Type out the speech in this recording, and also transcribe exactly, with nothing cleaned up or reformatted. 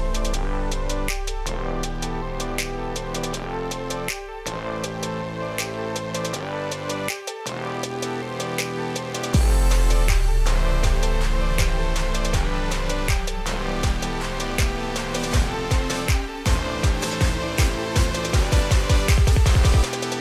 (no speech)